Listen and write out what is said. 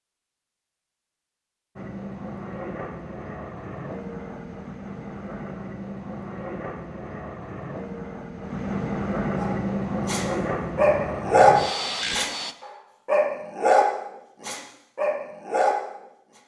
(no speech)